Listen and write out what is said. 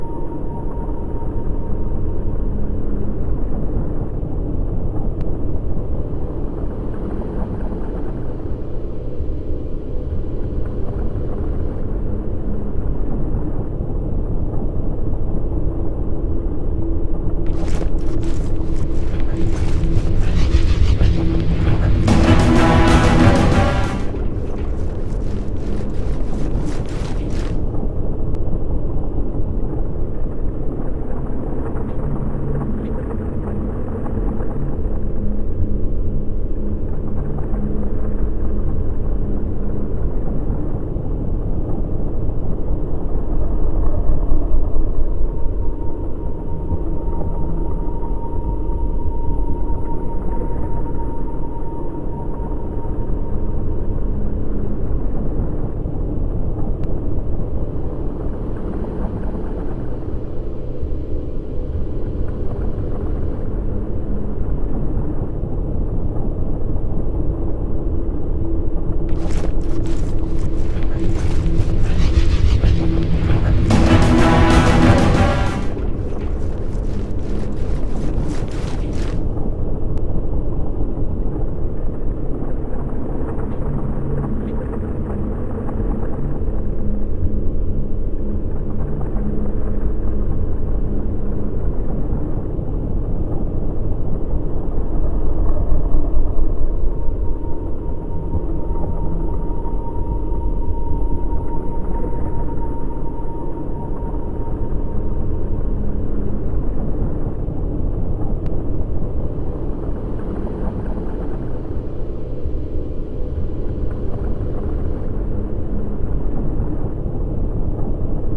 (no speech)